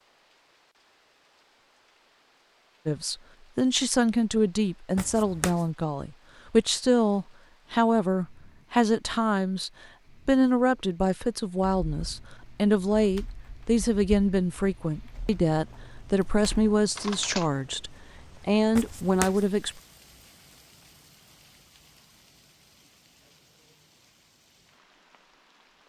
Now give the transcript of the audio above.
Then she sunk into a deep and settled melancholy, which still, however, has at times been interrupted by fits of wildness, and of late these have again been frequent. The debt that oppressed me was discharged, and when I would have